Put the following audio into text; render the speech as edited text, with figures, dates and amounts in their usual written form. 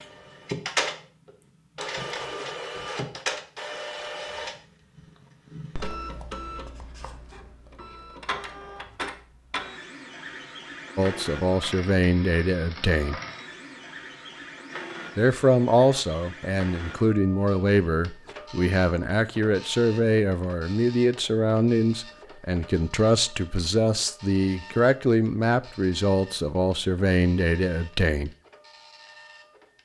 Results of all surveying data obtained. Therefrom also, and including more labor, we have an accurate survey of our immediate surroundings and can trust to possess the correctly mapped results of all surveying data obtained.